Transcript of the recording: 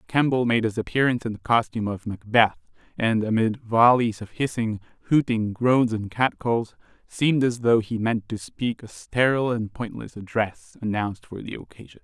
Kemble made his appearance in the costume of Macbeth, and amid volleys of hissing, hooting, groans, and catcalls, seemed as though he meant to speak a sterile and pointless address announced for the occasion.